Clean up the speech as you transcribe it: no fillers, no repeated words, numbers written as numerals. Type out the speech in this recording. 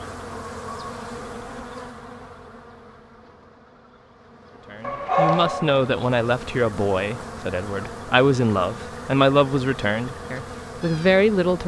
You must know that when I left here a boy, said Edward, I was in love, and my love was returned. With very little to